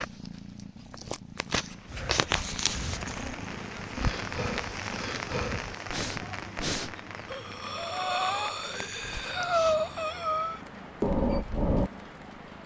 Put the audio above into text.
(no speech)